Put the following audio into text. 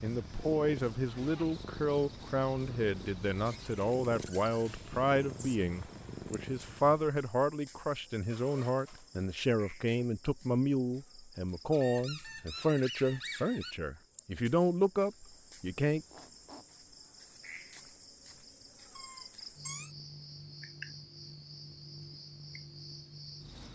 In the poise of his little curl-crowned head did there not sit all that wild pride of being which his father had hardly crushed in his own heart? And the sheriff came and took my mule and my corn and furniture. Furniture? If you don't look up, you can't.